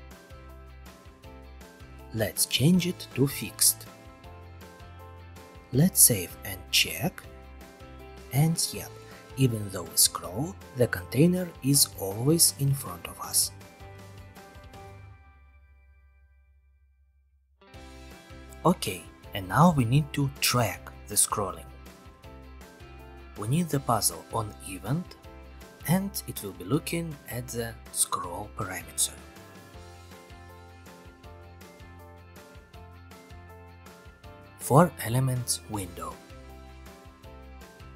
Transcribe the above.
Let's change it to fixed. Let's save and check. And yep, even though we scroll, the container is always in front of us. Okay, and now we need to track the scrolling. We need the puzzle on event, and it will be looking at the scroll parameter. For elements window.